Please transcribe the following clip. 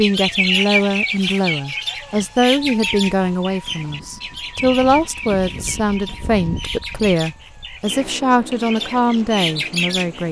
been getting lower and lower, as though he had been going away from us, till the last words sounded faint but clear, as if shouted on a calm day from a very great